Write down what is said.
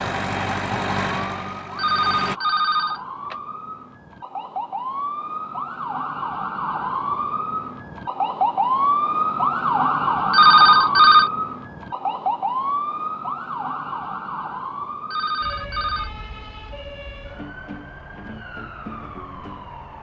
(no speech)